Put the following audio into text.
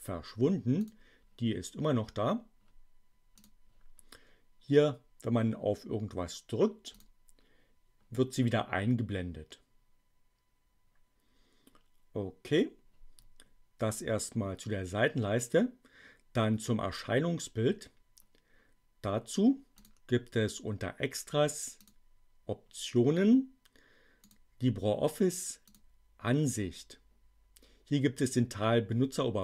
verschwunden. Die ist immer noch da. Hier, wenn man auf irgendwas drückt, wird sie wieder eingeblendet. Okay, das erstmal zu der Seitenleiste. Dann zum Erscheinungsbild. Dazu gibt es unter Extras Optionen LibreOffice Ansicht. Hier gibt es den Teil Benutzeroberfläche.